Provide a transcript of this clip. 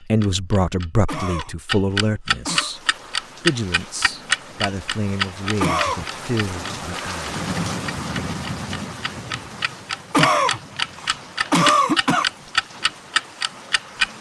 and was brought abruptly to full alertness, vigilance, by the flame of rage that filled